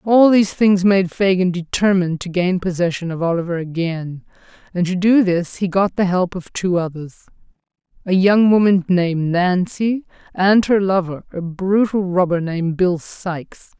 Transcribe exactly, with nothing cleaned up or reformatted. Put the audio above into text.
All these things made Fagin determined to gain possession of Oliver again, and to do this he got the help of two others. A young woman named Nancy, and her lover, a brutal robber named Bill Sykes.